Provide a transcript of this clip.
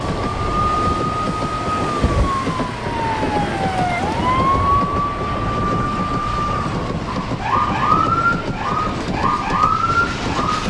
(no speech)